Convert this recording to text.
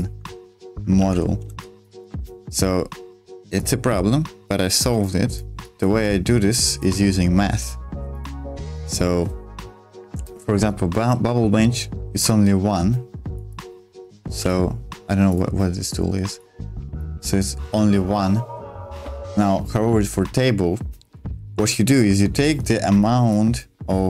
model. So it's a problem, but I solved it. The way I do this is using math. So for example, bubble bench is only 1. So I don't know what this tool is. So it's only 1. Now, however, for table, what you do is you take the amount of